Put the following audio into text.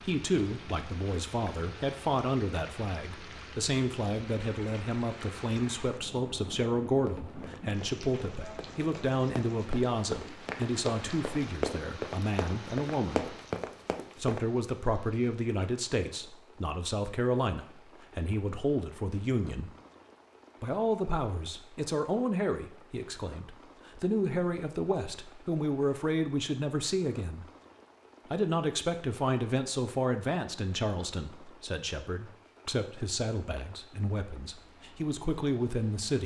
He too, like the boy's father, had fought under that flag, the same flag that had led him up the flame-swept slopes of Cerro Gordo and Chapultepec. He looked down into a piazza, and he saw two figures there, a man and a woman. Sumter was the property of the United States, not of South Carolina, and he would hold it for the Union. "By all the powers, it's our own Harry," he exclaimed. "The new Harry of the West, whom we were afraid we should never see again." "I did not expect to find events so far advanced in Charleston," said Shepard, except his saddlebags and weapons. He was quickly within the city.